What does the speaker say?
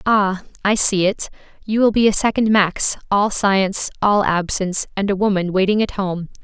Ah, I see it. You will be a second Max, all science, all absence, and a woman waiting at home.